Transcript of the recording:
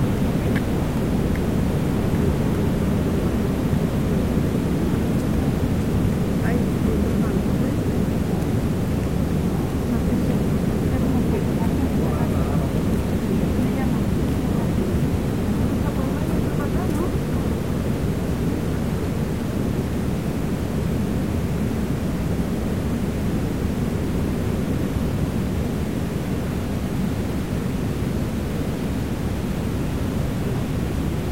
(no speech)